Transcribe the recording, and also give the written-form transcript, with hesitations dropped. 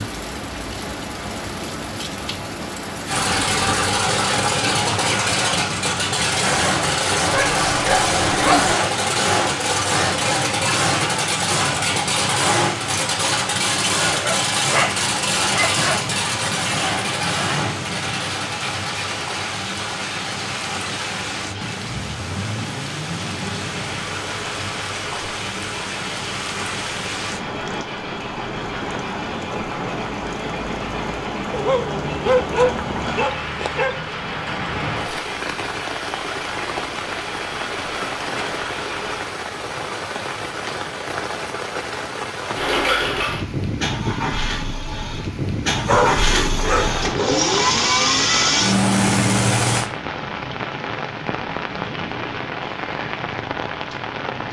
(no speech)